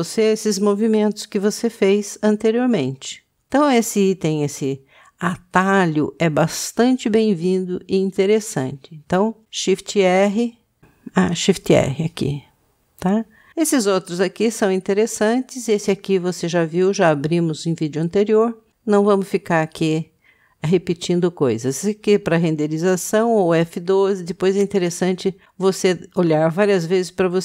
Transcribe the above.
você esses movimentos que você fez anteriormente. Então, esse item, esse atalho é bastante bem-vindo e interessante. Então, Shift R aqui, tá? Esses outros aqui são interessantes. Esse aqui você já viu, já abrimos em vídeo anterior. Não vamos ficar aqui repetindo coisas. Esse aqui é para renderização ou F12. Depois é interessante você olhar várias vezes para você